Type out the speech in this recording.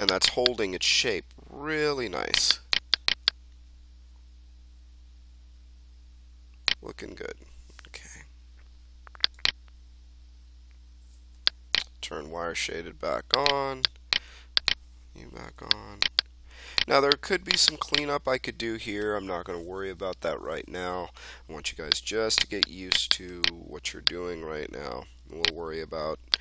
and that's holding its shape really nice. Looking good. Okay. Turn wire shaded back on. You back on. Now there could be some cleanup I could do here. I'm not going to worry about that right now. I want you guys just to get used to what you're doing right now. We'll worry about